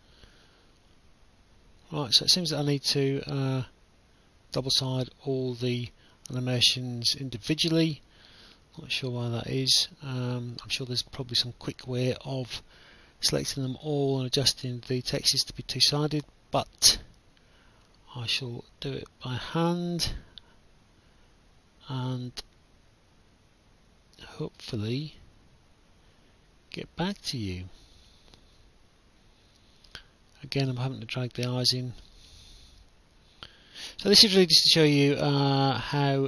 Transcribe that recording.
Right, so it seems that I need to double side all the animations individually. Not sure why that is. I'm sure there's probably some quick way of selecting them all and adjusting the textures to be two-sided, but I shall do it by hand, and hopefully get back to you. Again, I'm having to drag the eyes in. So this is really just to show you how